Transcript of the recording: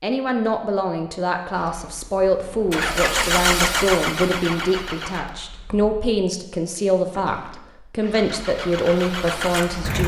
Anyone not belonging to that class of spoilt fools which surround the throne would have been deeply touched, no pains to conceal the fact, convinced that he had only performed his duty.